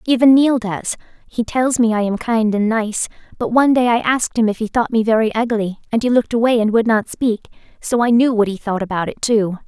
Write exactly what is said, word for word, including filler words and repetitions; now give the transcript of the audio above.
Even Neil does. He tells me I am kind and nice, but one day I asked him if he thought me very ugly, and he looked away and would not speak, so I knew what he thought about it too.